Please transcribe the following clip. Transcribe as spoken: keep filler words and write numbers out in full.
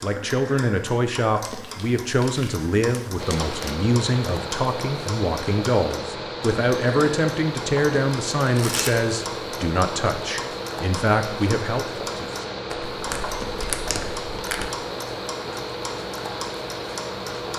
Like children in a toy shop, we have chosen to live with the most amusing of talking and walking dolls, without ever attempting to tear down the sign which says, "Do not touch." In fact, we have helped.